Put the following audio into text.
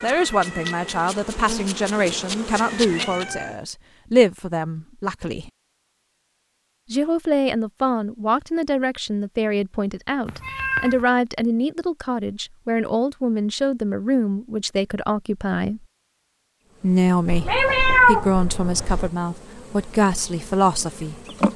There is one thing, my child, that the passing generation cannot do for its heirs. Live for them, luckily. Giroflée and the fawn walked in the direction the fairy had pointed out, and arrived at a neat little cottage where an old woman showed them a room which they could occupy. Naomi, he groaned from his covered mouth, what ghastly philosophy!